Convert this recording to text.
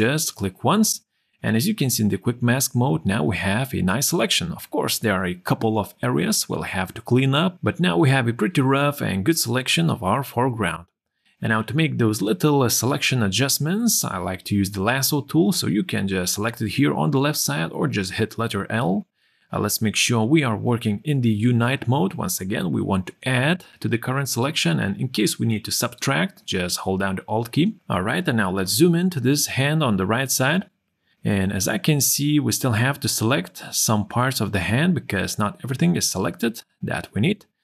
Just click once, and as you can see in the quick mask mode, now we have a nice selection. Of course, there are a couple of areas we'll have to clean up, but now we have a pretty rough and good selection of our foreground. And now to make those little selection adjustments, I like to use the lasso tool, so you can just select it here on the left side or just hit letter L. Let's make sure we are working in the unite mode. Once again, we want to add to the current selection, and in case we need to subtract, just hold down the Alt key. Alright, and now let's zoom into this hand on the right side. And as I can see, we still have to select some parts of the hand because not everything is selected that we need.